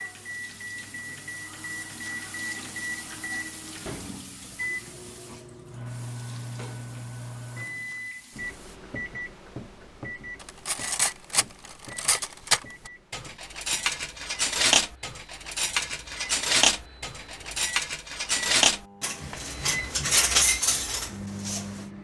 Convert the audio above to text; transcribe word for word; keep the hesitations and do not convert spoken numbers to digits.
(no speech)